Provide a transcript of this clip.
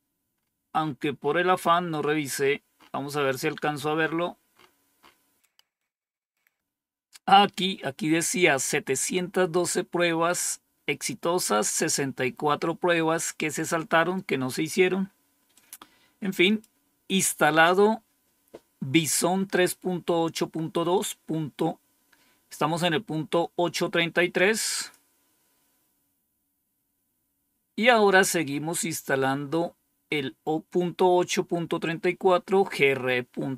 aunque por el afán no revisé. Vamos a ver si alcanzo a verlo. Aquí decía 712 pruebas exitosas, 64 pruebas que se saltaron, que no se hicieron. En fin, instalado Bison 3.8.2. Estamos en el punto 833. Y ahora seguimos instalando el O.8.34, GR.